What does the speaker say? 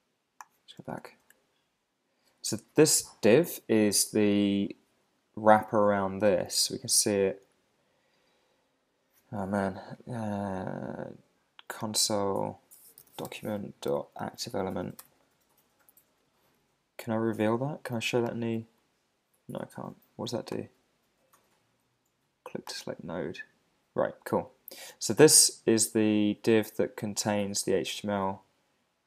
Let's go back. So this div is the wrapper around this. We can see it. Oh man, console document.activeElement. Can I reveal that? Can I show that in the? No, I can't. What does that do? Click to select node. Right, cool. So this is the div that contains the HTML